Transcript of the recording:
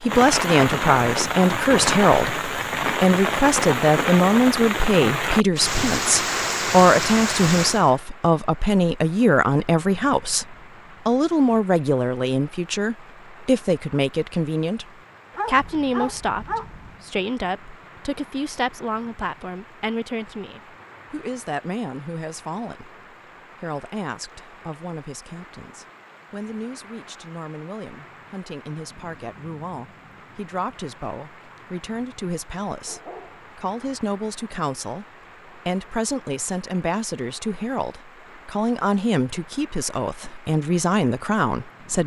He blessed the enterprise and cursed Harold, and requested that the Normans would pay Peter's pence, or a tax to himself of a penny a year on every house, a little more regularly in future, if they could make it convenient. Captain Nemo stopped, straightened up, took a few steps along the platform, and returned to me. "Who is that man who has fallen?" Harold asked of one of his captains. When the news reached Norman William, hunting in his park at Rouen, he dropped his bow, returned to his palace, called his nobles to council, and presently sent ambassadors to Harold, calling on him to keep his oath and resign the crown.